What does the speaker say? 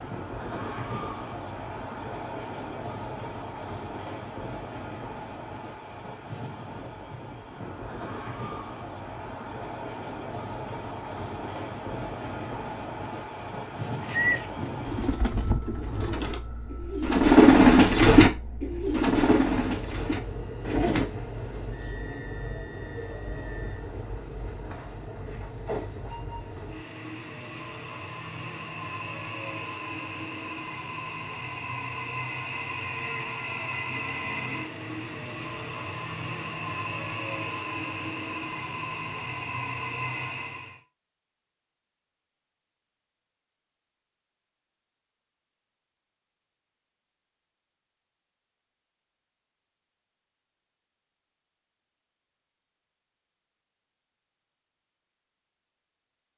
(no speech)